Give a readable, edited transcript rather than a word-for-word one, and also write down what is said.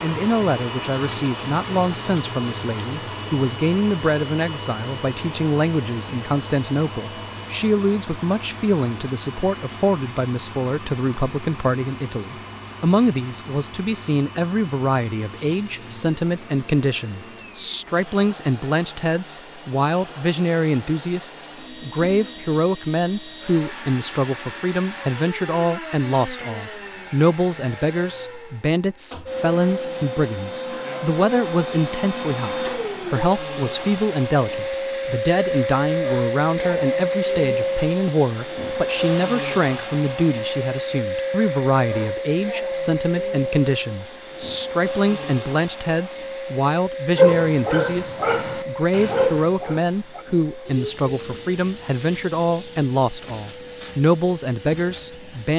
And in a letter which I received not long since from this lady, who was gaining the bread of an exile by teaching languages in Constantinople, she alludes with much feeling to the support afforded by Miss Fuller to the Republican party in Italy. Among these was to be seen every variety of age, sentiment, and condition, striplings and blanched heads, wild, visionary enthusiasts, grave, heroic men who, in the struggle for freedom, had ventured all and lost all, nobles and beggars, bandits, felons, and brigands. The weather was intensely hot. Her health was feeble and delicate. The dead and dying were around her in every stage of pain and horror, but she never shrank from the duty she had assumed. Every variety of age, sentiment, and condition, striplings and blanched heads, wild, visionary enthusiasts, grave, heroic men who, in the struggle for freedom, had ventured all and lost all, nobles and beggars, bandits,